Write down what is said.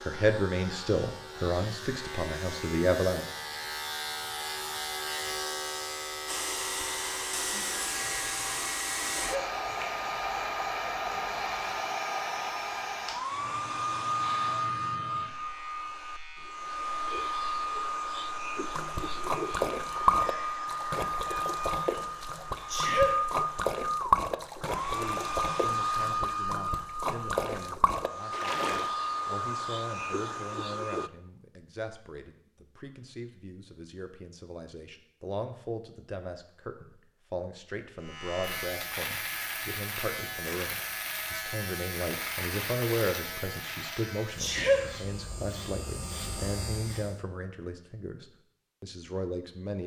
Her head remained still, her eyes fixed upon the house of the Avalon. Exasperated the preconceived views of his European civilization. The long folds of the damask curtain, falling straight from the broad brass corner, hid him partly from the room. His tone remained light, and as if unaware of his presence, she stood motionless, her hands clasped lightly, hand hanging down from her interlaced fingers. Mrs. Roylake's many